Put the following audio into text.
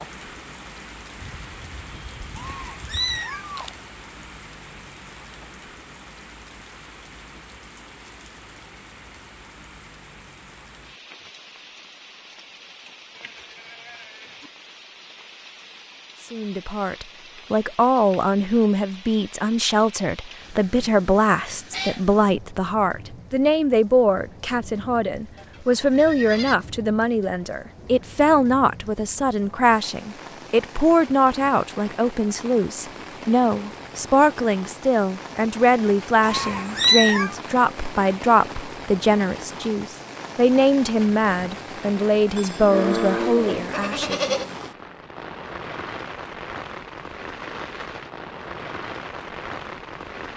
Soon depart, like all on whom have beat unsheltered the bitter blasts that blight the heart. The name they bore, Captain Hawdon, was familiar enough to the moneylender. It fell not with a sudden crashing, it poured not out like open sluice. No, sparkling still and redly flashing, drained drop by drop the generous juice. They named him mad, and laid his bones where holier ashes.